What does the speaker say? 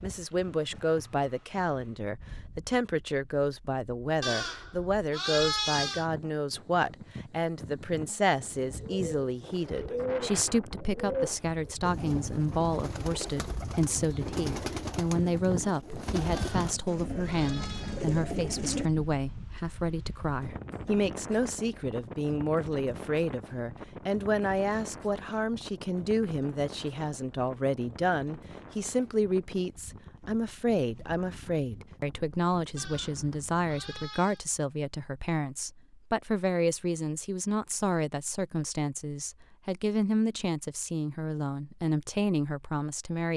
Mrs. Wimbush goes by the calendar. The temperature goes by the weather. The weather goes by God knows what. And the princess is easily heated. She stooped to pick up the scattered stockings and ball of worsted, and so did he. And when they rose up, he had fast hold of her hand, and her face was turned away, half ready to cry. He makes no secret of being mortally afraid of her, and when I ask what harm she can do him that she hasn't already done, he simply repeats, I'm afraid, I'm afraid. To acknowledge his wishes and desires with regard to Sylvia to her parents, but for various reasons he was not sorry that circumstances had given him the chance of seeing her alone and obtaining her promise to marry